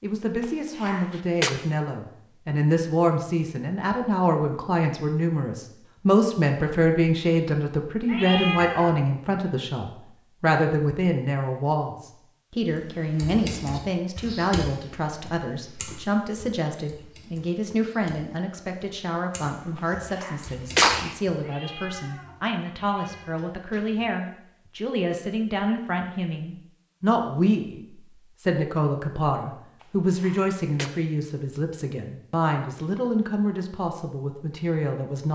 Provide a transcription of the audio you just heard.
It was the busiest time of the day with Nello, and in this warm season, and at an hour when clients were numerous, most men preferred being shaved under the pretty red and white awning in front of the shop, rather than within narrow walls. Peter, carrying many small things too valuable to trust to others, jumped as suggested, and gave his new friend an unexpected shower of fun from hard substances concealed about his person. I am the tallest girl with the curly hair. Julia is sitting down in front hemming. "Not we," said Niccolò Caparra, who was rejoicing in the free use of his lips again. Mind as little encumbered as possible with material that was